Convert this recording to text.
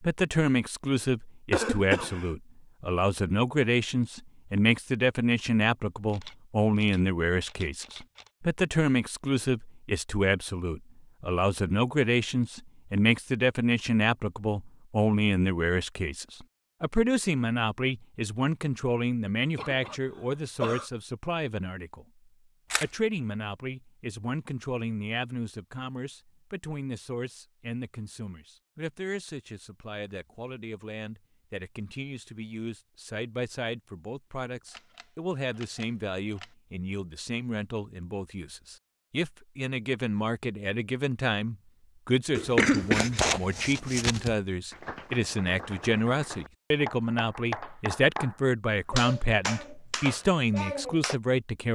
but the term exclusive is too absolute, allows of no gradations, and makes the definition applicable only in the rarest cases. But the term exclusive is too absolute, allows of no gradations, and makes the definition applicable only in the rarest cases. A producing monopoly is one controlling the manufacture or the source of supply of an article. A trading monopoly is one controlling the avenues of commerce between the source and the consumers. But if there is such a supply of that quality of land that it continues to be used side by side for both products, it will have the same value and yield the same rental in both uses. If in a given market at a given time, goods are sold to one more cheaply than to others, it is an act of generosity. A political monopoly is that conferred by a crown patent, bestowing the exclusive right to carry